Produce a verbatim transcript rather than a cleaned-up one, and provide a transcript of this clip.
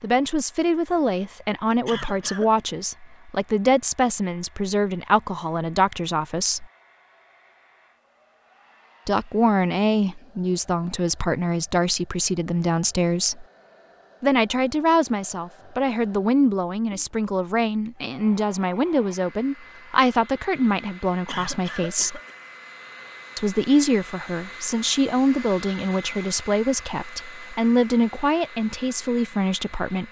The bench was fitted with a lathe, and on it were parts of watches, like the dead specimens preserved in alcohol in a doctor's office. Duck Warren, eh? mused Thong to his partner as Darcy preceded them downstairs. Then I tried to rouse myself, but I heard the wind blowing and a sprinkle of rain, and as my window was open, I thought the curtain might have blown across my face. This was the easier for her, since she owned the building in which her display was kept, and lived in a quiet and tastefully furnished apartment